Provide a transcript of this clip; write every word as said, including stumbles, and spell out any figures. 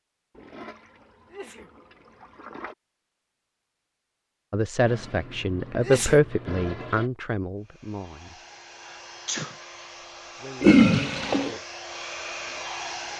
The satisfaction of a perfectly untrammeled mind.